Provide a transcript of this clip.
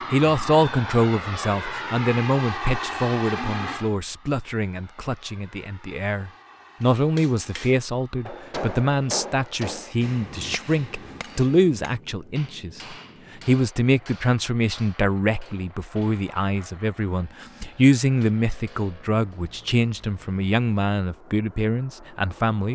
He lost all control of himself and in a moment pitched forward upon the floor, spluttering and clutching at the empty air. Not only was the face altered, but the man's stature seemed to shrink, to lose actual inches. He was to make the transformation directly before the eyes of everyone, using the mythical drug which changed him from a young man of good appearance and family